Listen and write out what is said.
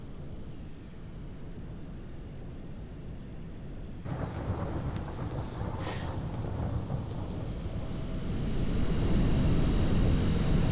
(no speech)